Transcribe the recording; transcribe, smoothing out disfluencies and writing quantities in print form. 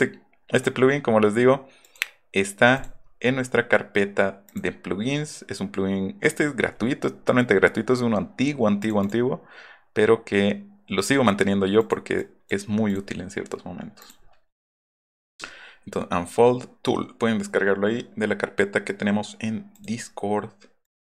Este plugin, como les digo, está en nuestra carpeta de plugins. Es un plugin, este es gratuito, es totalmente gratuito, es uno antiguo, pero que lo sigo manteniendo yo porque es muy útil en ciertos momentos. Entonces, Unfold Tool, pueden descargarlo ahí de la carpeta que tenemos en Discord.